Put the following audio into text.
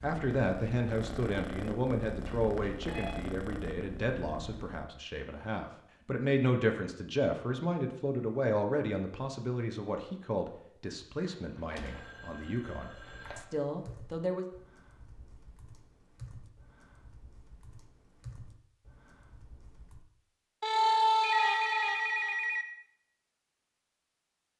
After that, the hen house stood empty, and the woman had to throw away chicken feed every day at a dead loss of perhaps a shave and a half. But it made no difference to Jeff, for his mind had floated away already on the possibilities of what he called displacement mining on the Yukon. Still, though there was...